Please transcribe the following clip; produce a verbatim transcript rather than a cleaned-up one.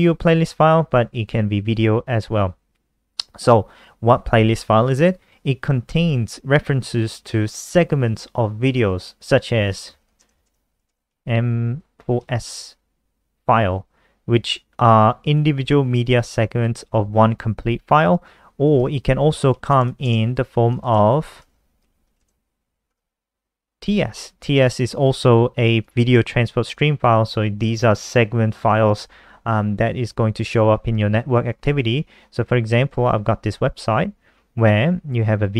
video playlist file, but it can be video as well. So what playlist file is it? It contains references to segments of videos such as M four S file, which are individual media segments of one complete file, or it can also come in the form of T S. T S is also a video transport stream file, so these are segment files um, that is going to show up in your network activity. So for example, I've got this website where you have a